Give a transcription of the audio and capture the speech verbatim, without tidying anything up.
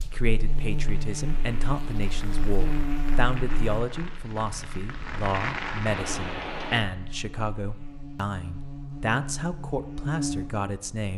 created patriotism and taught the nation's war, founded theology, philosophy, law, medicine, and Chicago. That's how court plaster got its name.